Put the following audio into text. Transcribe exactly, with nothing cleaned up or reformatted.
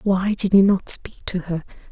Why did you not speak to her?